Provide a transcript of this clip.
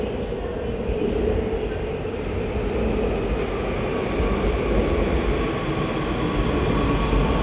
(no speech)